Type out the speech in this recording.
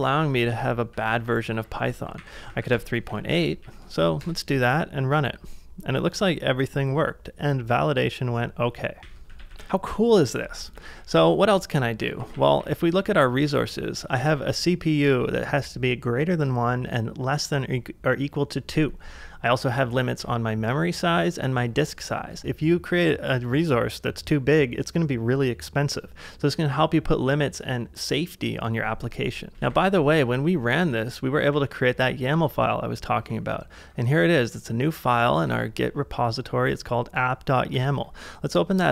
allowing me to have a bad version of Python. I could have 3.8, so let's do that and run it. And it looks like everything worked and validation went okay. How cool is this? So what else can I do? Well, if we look at our resources, I have a CPU that has to be greater than 1 and less than or equal to 2. I also have limits on my memory size and my disk size. If you create a resource that's too big, it's going to be really expensive. So it's going to help you put limits and safety on your application. Now, by the way, when we ran this, we were able to create that YAML file I was talking about. And here it is. It's a new file in our Git repository. It's called app.yaml. Let's open that